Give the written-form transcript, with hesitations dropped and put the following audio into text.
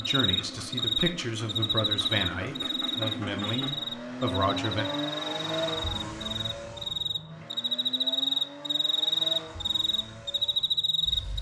journeys to see the pictures of the brothers Van Eyck, of Memling, of Roger Van...